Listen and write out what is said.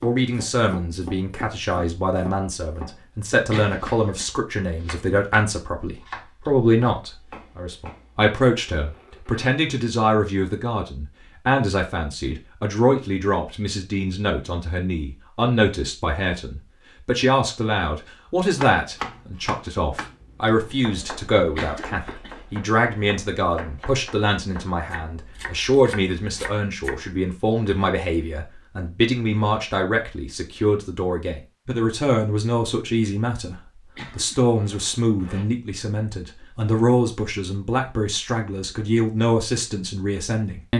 or reading sermons and being catechised by their manservant and set to learn a column of scripture names if they don't answer properly? Probably not, I respond. I approached her, pretending to desire a view of the garden, and, as I fancied, adroitly dropped Mrs. Dean's note onto her knee, unnoticed by Hareton. But she asked aloud, "What is that?" and chucked it off. I refused to go without Catherine. He dragged me into the garden, pushed the lantern into my hand, assured me that Mr. Earnshaw should be informed of my behaviour, and bidding me march directly, secured the door again. But the return was no such easy matter. The stones were smooth and neatly cemented, and the rose bushes and blackberry stragglers could yield no assistance in reascending.